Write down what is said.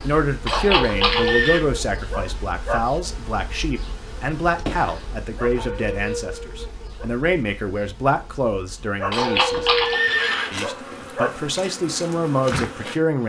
In order to procure rain, the Wagogo sacrificed black fowls, black sheep, and black cattle at the graves of dead ancestors, and the rainmaker wears black clothes during the rainy season. But precisely similar modes of procuring rain